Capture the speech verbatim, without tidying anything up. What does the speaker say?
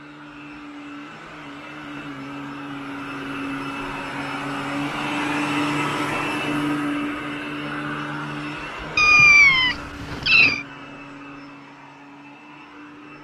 (no speech)